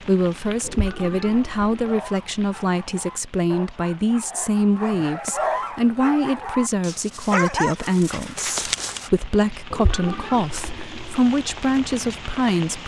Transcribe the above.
We will first make evident how the reflection of light is explained by these same waves and why it preserves equality of angles. With black cotton cloth, from which branches of pines